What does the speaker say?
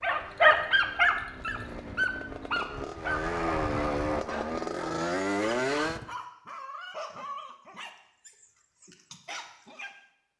(no speech)